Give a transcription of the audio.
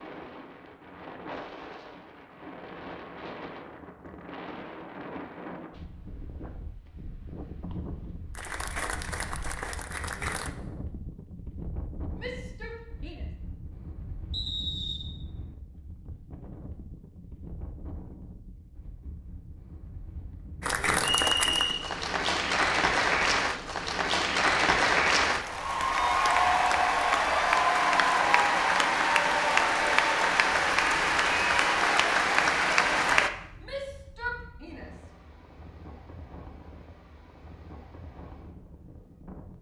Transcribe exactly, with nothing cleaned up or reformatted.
(no speech)